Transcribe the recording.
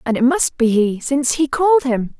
and it must be he, since he called him.